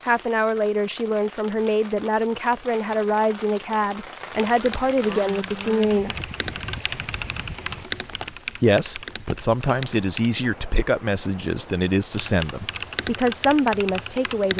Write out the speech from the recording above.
Half an hour later, she learned from her maid that Madame Catherine had arrived in a cab and had departed again with the signorina. Yes, but sometimes it is easier to pick up messages than it is to send them. Because somebody must take away